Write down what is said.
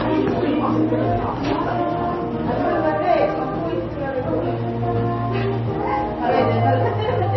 (no speech)